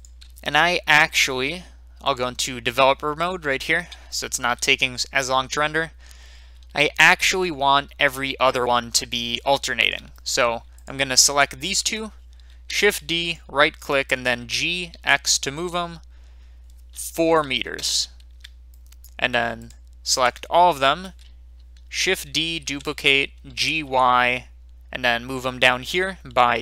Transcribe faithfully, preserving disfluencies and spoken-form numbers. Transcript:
And I actually, I'll go into developer mode right here, so it's not taking as long to render. I actually want every other one to be alternating. So I'm going to select these two, Shift D, right click, and then G, X to move them, four meters. And then select all of them, Shift D, duplicate, G, Y, and then move them down here by